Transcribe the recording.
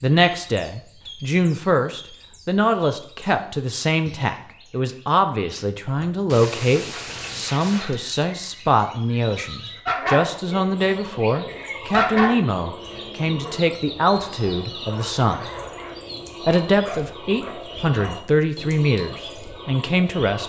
The next day, June 1st, the Nautilus kept to the same tack. It was obviously trying to locate some precise spot in the ocean. Just as on the day before, Captain Nemo came to take the altitude of the sun at a depth of 833 meters and came to rest